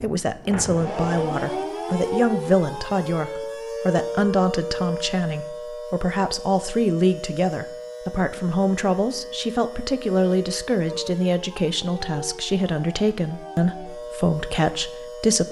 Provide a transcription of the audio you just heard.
It was that insolent Bywater, or that young villain Todd York, or that undaunted Tom Channing, or perhaps all three leagued together. Apart from home troubles, she felt particularly discouraged in the educational task she had undertaken. And, foamed Ketch, disappointed